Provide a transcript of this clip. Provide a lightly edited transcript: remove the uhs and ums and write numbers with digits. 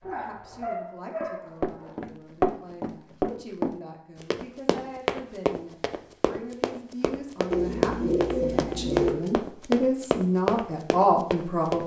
Perhaps you would have liked to go out of the road and play, but you would not go because I had forbidden you. Bring these views on the happiness of the children. It is not at all improbable